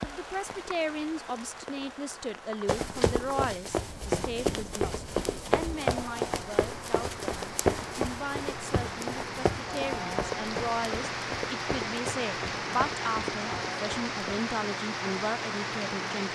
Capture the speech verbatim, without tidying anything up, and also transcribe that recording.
But the Presbyterians obstinately stood aloof from the Royalists. The state was lost, and men might well doubt whether, combined exulting with Presbyterians and Royalists, it could be said, but after the session of intelligent and well-educated gentlemen.